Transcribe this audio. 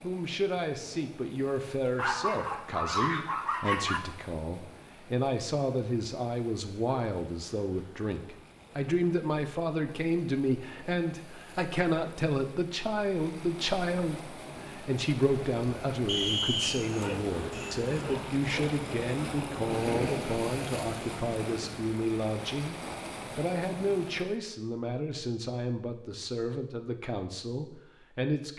"Whom should I seek but your fair self, cousin?" answered Tikal, and I saw that his eye was wild as though with drink. "I dreamed that my father came to me, and I cannot tell it. The child, the child." And she broke down utterly and could say no more, but said that you should again be called upon to occupy this gloomy lodging. But I had no choice in the matter, since I am but the servant of the council, and its